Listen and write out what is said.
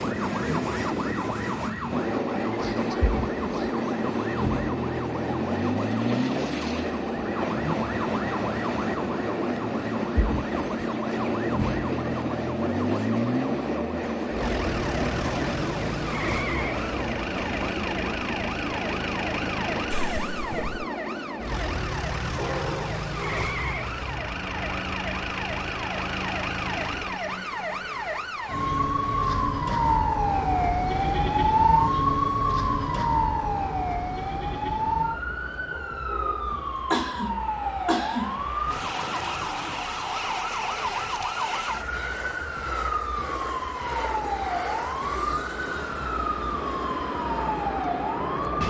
(no speech)